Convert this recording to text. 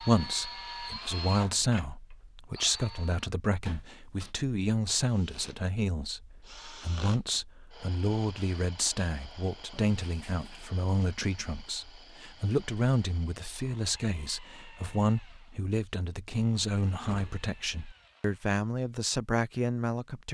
Once it was a wild sow, which scuttled out of the bracken with 2 young sounders at her heels, and once a lordly red stag walked daintily out from among the tree trunks, and looked around him with the fearless gaze of one who lived under the king's own high protection. Family of the Sabrachian Melocopterygidae.